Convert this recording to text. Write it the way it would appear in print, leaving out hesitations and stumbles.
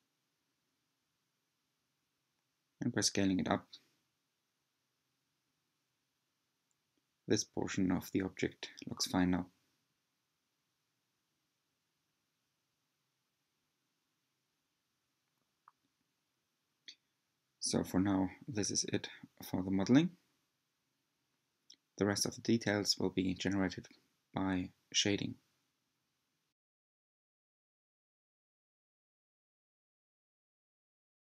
And by scaling it up, this portion of the object looks fine now. So for now, this is it for the modeling. The rest of the details will be generated by shading.